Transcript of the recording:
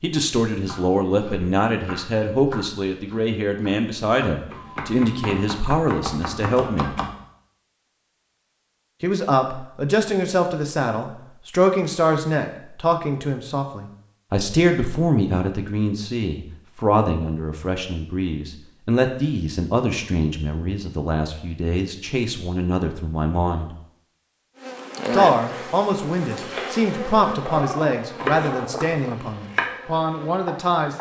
He distorted his lower lip and nodded his head hopelessly at the gray-haired man beside him to indicate his powerlessness to help me. She was up, adjusting herself to the saddle, stroking Star's neck, talking to him softly. I stared before me out at the green sea, frothing under a freshening breeze, and let these and other strange memories of the last few days chase one another through my mind. Star, almost winded, seemed propped upon his legs rather than standing upon them. Upon one of the ties